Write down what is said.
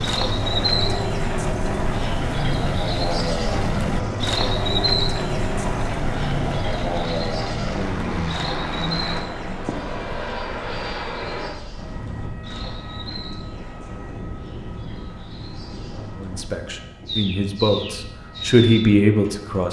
Inspection in his boats, should he be able to cross